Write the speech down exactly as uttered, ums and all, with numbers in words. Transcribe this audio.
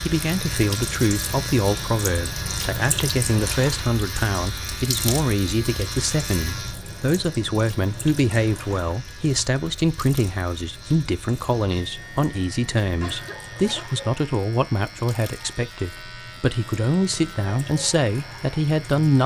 He began to feel the truth of the old proverb, that after getting the first hundred pound, it is more easy to get the second. Those of his workmen who behaved well, he established in printing houses in different colonies, on easy terms. This was not at all what Mountjoy had expected, but he could only sit down and say that he had done nothing